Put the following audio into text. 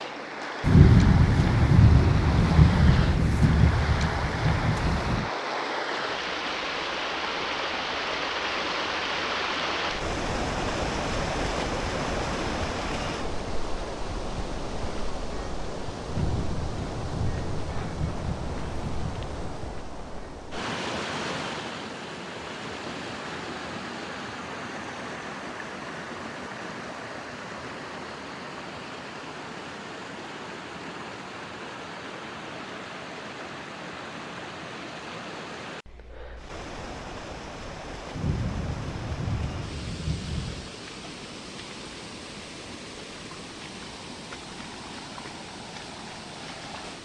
(no speech)